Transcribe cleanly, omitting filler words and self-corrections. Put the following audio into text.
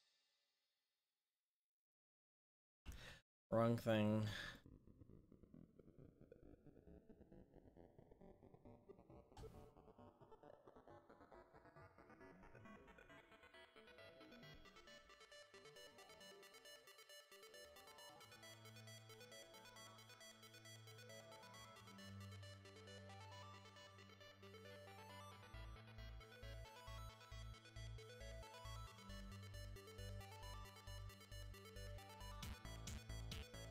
Wrong thing.